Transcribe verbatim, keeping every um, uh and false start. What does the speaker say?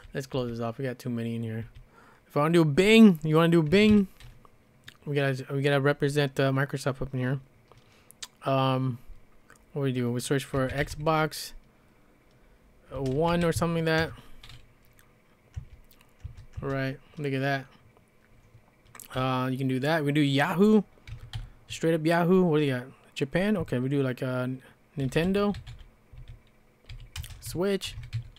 Let's close this off. We got too many in here. If I want to do a Bing, you want to do a Bing? We gotta we gotta represent uh, Microsoft up in here. Um, what do we do? We search for Xbox One or something like that. All right, look at that. Uh, you can do that. We do Yahoo, straight up Yahoo. What do you got? Japan. Okay, we do like uh, Nintendo, Switch.